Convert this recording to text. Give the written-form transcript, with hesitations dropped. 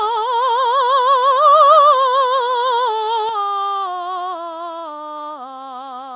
(no speech)